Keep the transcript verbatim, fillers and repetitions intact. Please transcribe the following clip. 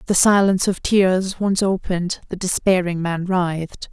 The silence of tears once opened, the despairing man writhed.